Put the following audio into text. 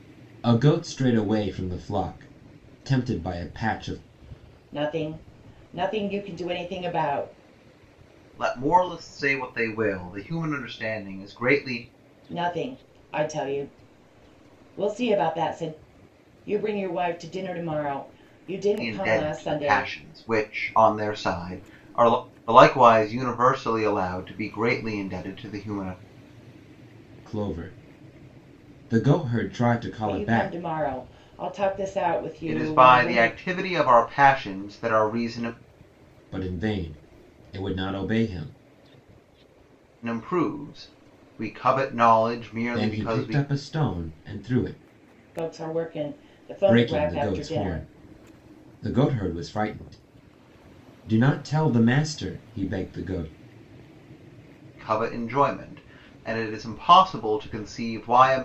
A goat strayed away from the flock, tempted by a patch of... Nothing you can do anything about. Let moralists say what they will, the human understanding is greatly... Nothing, I tell you. We'll see about that, Sid. You bring your wife to dinner tomorrow. You didn't come last Sunday. Passions, which, on their side, are likewise universally allowed to be greatly indebted to the human... Clover. The goat herd tried to call it back. You come tomorrow. I'll talk this out with you. It is by the activity of our passions that our reason... But in vain. It would not obey him. Improves. We covet knowledge merely because we... Then he picked up a stone and threw it. Goats are working. The phonograph after dinner. Horn. The goat herd was frightened. Do not tell the master, he begged the goat. Covet enjoyment, and it is impossible to conceive why a